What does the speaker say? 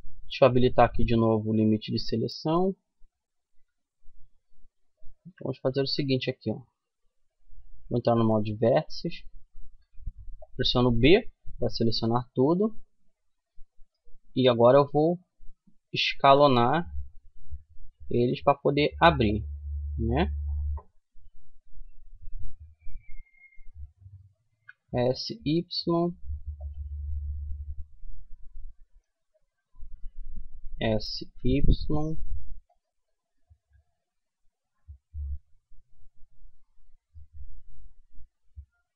Deixa eu habilitar aqui de novo o limite de seleção. Vamos fazer o seguinte aqui, ó. Vou entrar no modo de vértices. Pressiono B para selecionar tudo. E agora eu vou escalonar eles para poder abrir, né? SY. SY.